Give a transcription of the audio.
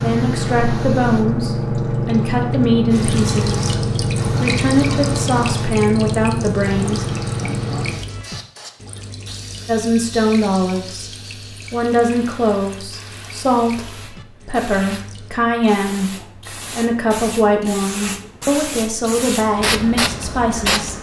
Then extract the bones and cut the meat in pieces. Return it to the saucepan without the brains. 1 dozen stoned olives, 1 dozen cloves, salt, pepper, cayenne, and a cup of white wine. Fill with this a little bag of mixed spices.